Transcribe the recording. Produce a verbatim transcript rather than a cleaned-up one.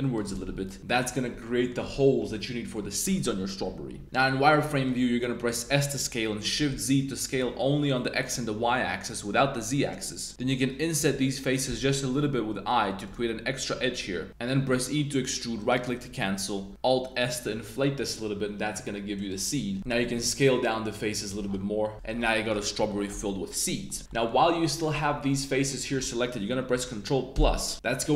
inwards a little bit. That's gonna create the holes that you need for the seeds on your strawberry. Now in wireframe view, you're gonna press S to scale and Shift Z to scale only on the X and the Y axis without the Z axis. Then you can inset these faces just a little bit with I to create an extra edge here, and then press E to extrude, right click to cancel, Alt S to inflate this a little bit, and that's gonna give you the seed. Now you can scale down the faces a little bit more, and now you got a strawberry filled with seeds. Now while you still have these faces here selected, you're gonna press Control plus. That's going